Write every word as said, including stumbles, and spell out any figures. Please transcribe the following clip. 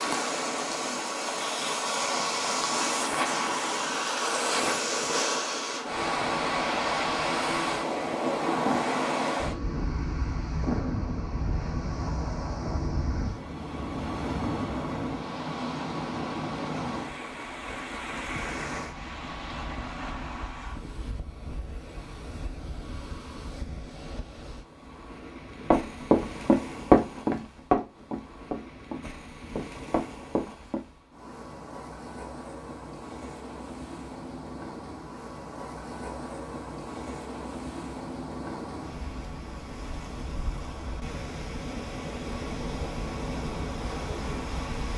(no speech)